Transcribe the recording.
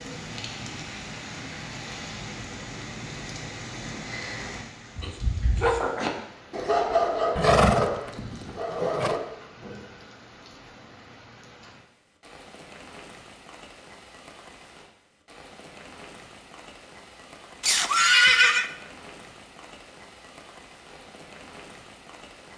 (no speech)